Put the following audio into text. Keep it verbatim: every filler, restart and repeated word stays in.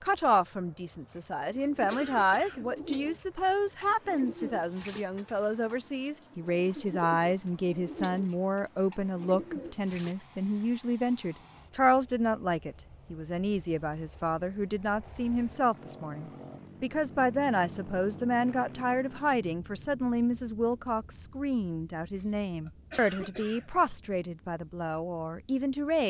Cut off from decent society and family ties, what do you suppose happens to thousands of young fellows overseas? He raised his eyes and gave his son more open a look of tenderness than he usually ventured. Charles did not like it. He was uneasy about his father, who did not seem himself this morning. Because by then, I suppose, the man got tired of hiding, for suddenly Missus Wilcox screamed out his name. Heard her to be prostrated by the blow, or even to rage.